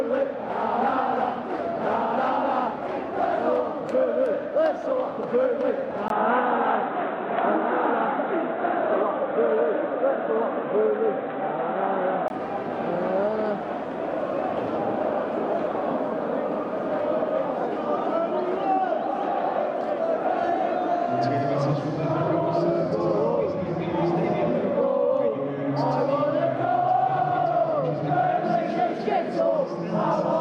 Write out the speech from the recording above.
(no speech)